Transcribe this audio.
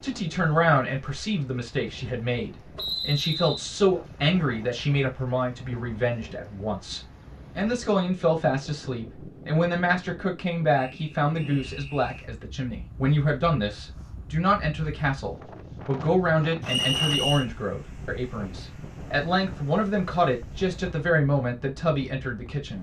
Titi turned round and perceived the mistake she had made, and she felt so angry that she made up her mind to be revenged at once. And the scullion fell fast asleep, and when the master cook came back, he found the goose as black as the chimney. When you have done this, do not enter the castle, but go round it and enter the orange grove, their aprons. At length, one of them caught it just at the very moment that Tubby entered the kitchen.